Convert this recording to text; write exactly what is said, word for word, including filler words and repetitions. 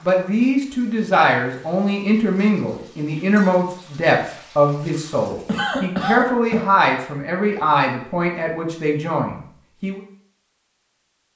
But these two desires only intermingle in the innermost depths of his soul. He carefully hides from every eye the point at which they join. He